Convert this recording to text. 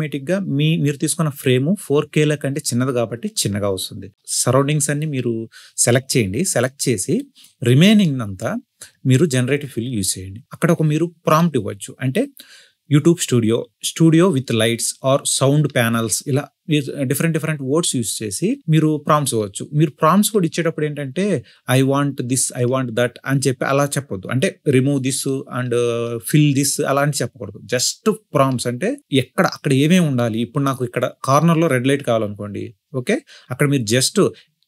ఆటోమేటిక్గా మీరు తీసుకున్న ఫ్రేము 4K కంటే చిన్నది కాబట్టి చిన్నగా వస్తుంది. సరౌండింగ్స్ అన్ని మీరు సెలెక్ట్ చేయండి. సెలెక్ట్ చేసి రిమైనింగ్ అంతా మీరు జనరేటివ్ ఫిల్ యూజ్ చేయండి. అక్కడ మీరు ప్రాంప్ట్ ఇవ్వచ్చు. అంటే YouTube studio with lights are sound panels, ఇలా డిఫరెంట్ వర్డ్స్ యూజ్ చేసి మీరు ప్రాంప్ట్స్ ఇవ్వచ్చు. మీరు ప్రాంప్ట్స్ కూడా ఇచ్చేటప్పుడు ఏంటంటే I want this, I want that అని చెప్పి అలా చెప్పొద్దు. అంటే remove this and fill this అలా అని చెప్పకూడదు. జస్ట్ ప్రాంప్ట్స్ అంటే అక్కడ ఏమేమి ఉండాలి. ఇప్పుడు నాకు ఇక్కడ కార్నర్లో రెడ్ లైట్ కావాలనుకోండి, ఓకే, అక్కడ మీరు జస్ట్